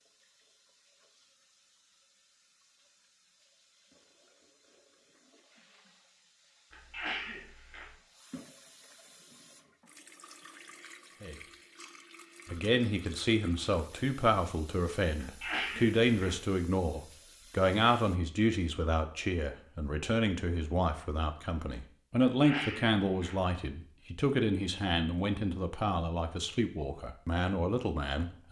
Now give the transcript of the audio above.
Again he could see himself too powerful to offend, too dangerous to ignore, going out on his duties without cheer, and returning to his wife without company. When at length the candle was lighted, he took it in his hand and went into the parlour like a sleepwalker, man or little man,